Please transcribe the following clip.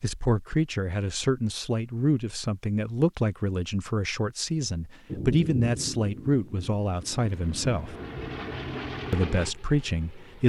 This poor creature had a certain slight root of something that looked like religion for a short season, but even that slight root was all outside of himself. The best preaching